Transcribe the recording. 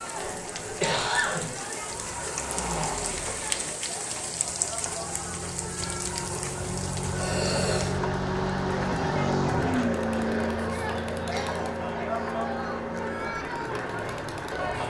(no speech)